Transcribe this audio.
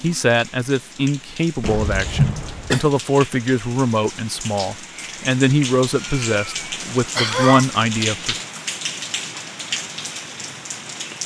He sat as if incapable of action until the 4 figures were remote and small, and then he rose up possessed with the one idea for